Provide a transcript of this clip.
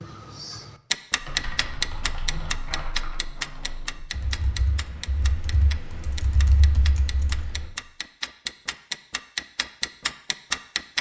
(no speech)